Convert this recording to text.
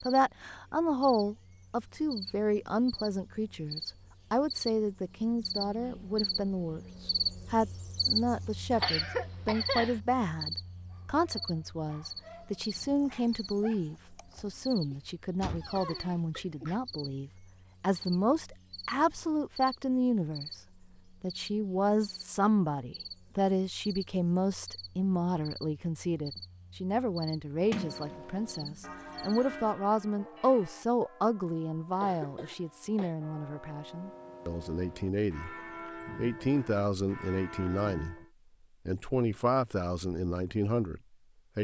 so that, on the whole, of two very unpleasant creatures, I would say that the king's daughter would have been the worse, had not the shepherds been quite as bad. Consequence was that she soon came to believe, so soon that she could not recall the time when she did not believe, as the most absolute fact in the universe, that she was somebody. That is, she became most immoderately conceited. She never went into rages like the princess, and would have thought Rosamond oh so ugly and vile if she had seen her in one of her passions. In 1880, 18,000 in 1890, and 25,000 in 1900.